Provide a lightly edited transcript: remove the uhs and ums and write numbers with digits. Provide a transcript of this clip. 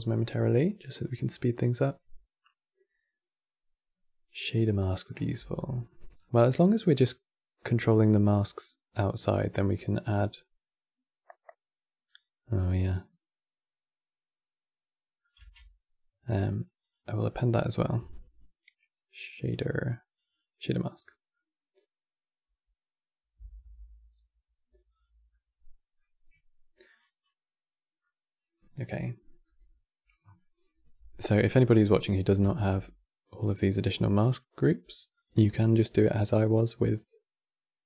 momentarily, just so that we can speed things up. Shader mask would be useful. Well, as long as we're just controlling the masks outside, then we can add... Oh yeah. I will append that as well. Shader mask. Okay. So if anybody's watching who does not have all of these additional mask groups, you can just do it as I was with